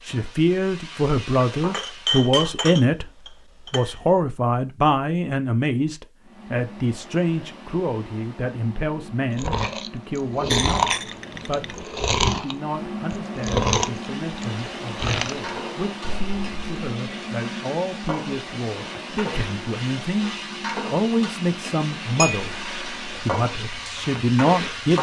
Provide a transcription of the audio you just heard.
She feared for her brother, who was in it, was horrified by and amazed at the strange cruelty that impels men to kill one another, but she did not understand the significance of their war, which seemed to her like all previous wars. They can't do anything, always make some muddle, she muttered. She did not